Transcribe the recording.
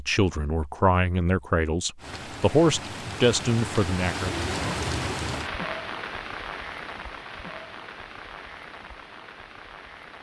Children were crying in their cradles, the horse destined for the knacker.